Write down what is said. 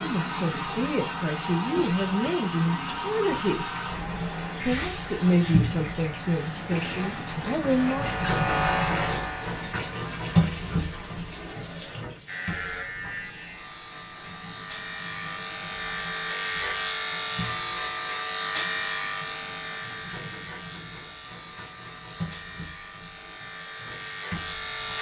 It's so queer, Percy. You have named an eternity. Perhaps it may be something soon, said she. I will not